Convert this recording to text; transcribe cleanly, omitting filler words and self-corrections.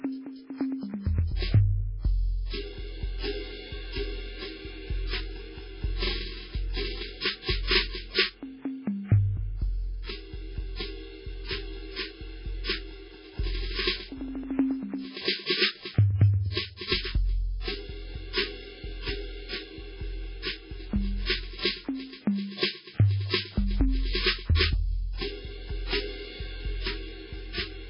(no speech)